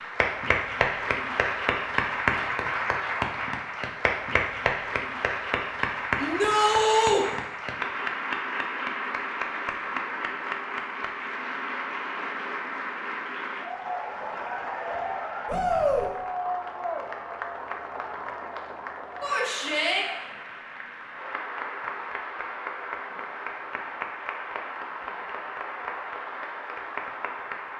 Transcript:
(no speech)